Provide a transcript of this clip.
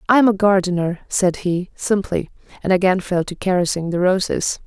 "I'm a gardener," said he, simply, and again fell to caressing the roses.